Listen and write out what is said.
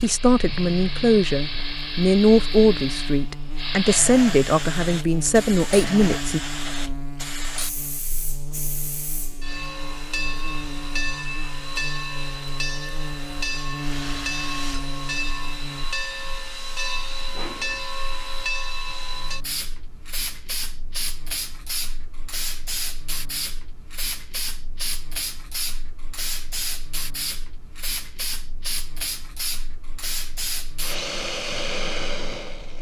He started from an enclosure near North Audley Street and descended after having been 7 or 8 minutes.